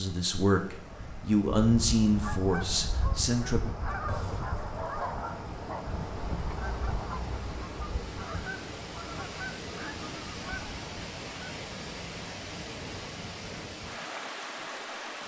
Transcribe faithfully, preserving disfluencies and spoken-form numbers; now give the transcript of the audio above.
of this work, you unseen force, centrip...